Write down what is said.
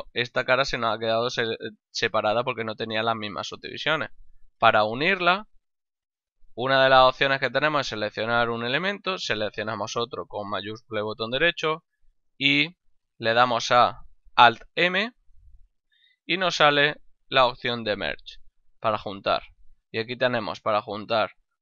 esta cara se nos ha quedado separada porque no tenía las mismas subdivisiones. Para unirla, una de las opciones que tenemos es seleccionar un elemento, seleccionamos otro con mayúscula y botón derecho y le damos a Alt M y nos sale la opción de Merge para juntar. Y aquí tenemos para juntar